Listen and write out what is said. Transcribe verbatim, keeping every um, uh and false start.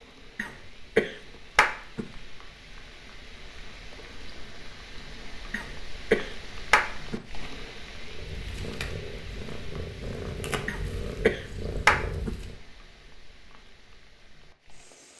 (no speech)